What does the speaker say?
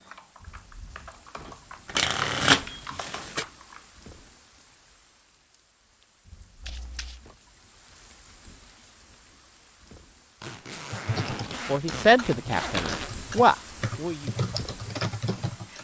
For he said to the captain, "What will you